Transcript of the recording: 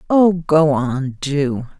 Oh, go on, do.